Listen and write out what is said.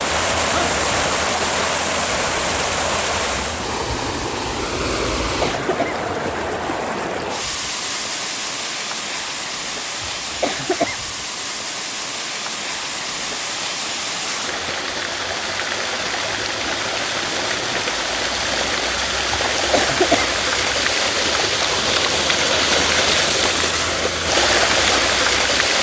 (no speech)